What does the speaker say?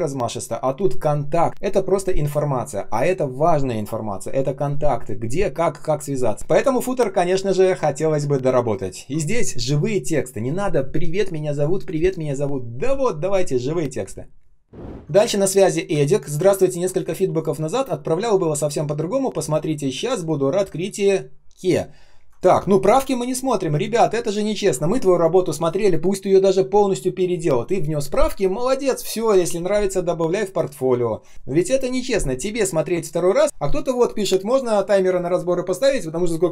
размашисто, а тут контакт. Это просто информация, а это важная информация, это контакты, где, как связаться. Поэтому футер, конечно же, хотелось бы доработать. И здесь живые тексты, не надо «Привет, меня зовут», да вот, давайте живые тексты. Дальше на связи Эдик. Здравствуйте, несколько фидбэков назад отправлял, было совсем по-другому, посмотрите сейчас, буду рад критике. Так, ну правки мы не смотрим. Ребят, это же нечестно. Мы твою работу смотрели, пусть ты ее даже полностью переделал. Ты внес правки, молодец, все, если нравится, добавляй в портфолио. Ведь это нечестно, тебе смотреть второй раз, а кто-то вот пишет, можно таймеры на разборы поставить, потому что сколько